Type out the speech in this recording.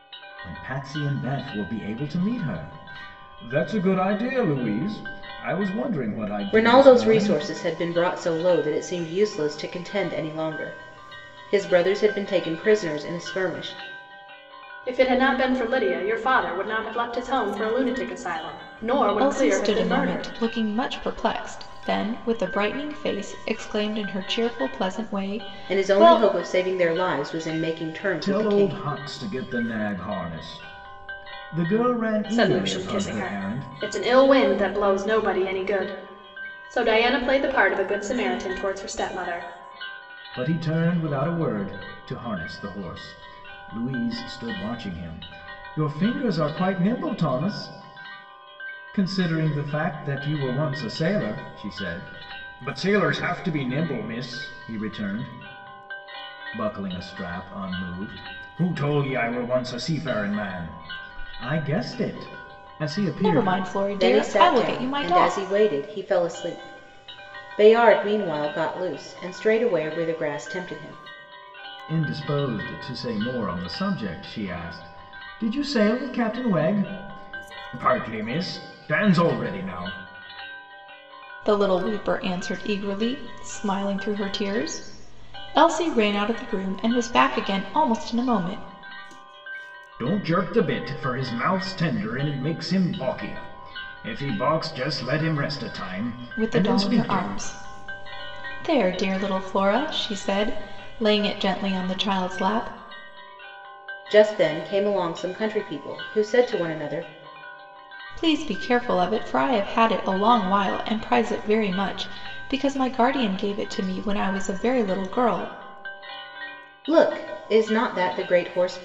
when Patsy and Beth will be able to meet her. That's a good idea, Louise. I was wondering what I'd do. Ronaldo's resources had been brought so low that it seemed useless to contend any longer. His brothers had been taken prisoners in a skirmish. If it had not been for Lydia, your father would not have left his home for a lunatic asylum, nor would Elsie Clear have been murdered. Elsie stood a moment, looking much perplexed, then, with a brightening face, exclaimed in her cheerful, pleasant way, and his only hope of saving their lives was in making terms with the king. Tell old Hux to get the nag harnessed. The girl ran eagerly upon her errand. It's an ill wind that blows nobody any good. So Diana played the part of a good Samaritan towards her stepmother. But he turned without a word to harness the horse. Louise stood watching him. Your fingers are quite nimble, Thomas. Considering the fact that you were once a sailor, she said. But sailors have to be nimble, miss, he returned, buckling a strap unmoved. Who told ye I were once a seafaring man? I guessed it. As he appeared... Never mind, Florrie, dear. I will get you my dog. And as he waited, he fell asleep. Bayard, meanwhile, got loose, and strayed away where the grass tempted him. Indisposed to say more on the subject, she asked, Did you sail with Captain Wegg? Partly, miss. Dan's all ready now. The little weeper answered eagerly, smiling through her tears. Elsie ran out of the room and was back again almost in a moment. Don't jerk the bit, for his mouth's tender and it makes him balky. If he balks, just let him rest a time. With the doll in her arms. There, dear little Flora, she said, laying it gently on the child's lap. Just then came along some country people, who said to one another, Please be careful of it, for I have had it a long while and prize it very much, because my guardian gave it to me when I was a very little girl. Look, is not that the great horse